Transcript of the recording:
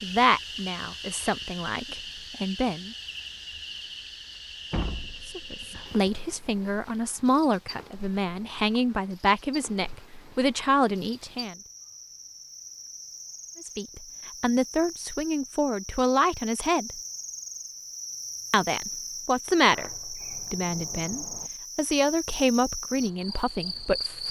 That now is something like. And Ben laid his finger on a smaller cut of a man hanging by the back of his neck with a child in each hand. His feet, and the third swinging forward to a light on his head. Now then, what's the matter? Demanded Ben, as the other came up grinning and puffing, but